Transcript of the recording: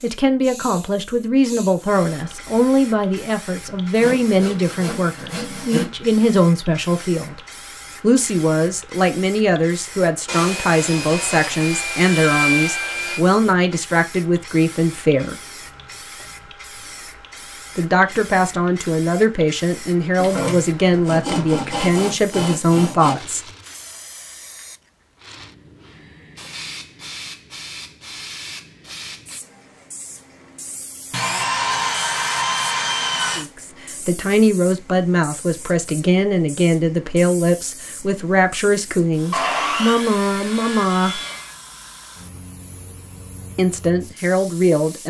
It can be accomplished with reasonable thoroughness only by the efforts of very many different workers, each in his own special field. Lucy was, like many others who had strong ties in both sections and their armies, well-nigh distracted with grief and fear. The doctor passed on to another patient, and Harold was again left to the companionship of his own thoughts. The tiny rosebud mouth was pressed again and again to the pale lips with rapturous cooings. "Mama, Mama." Instant, Harold reeled